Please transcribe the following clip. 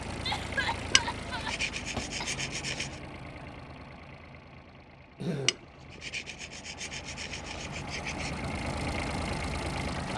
(no speech)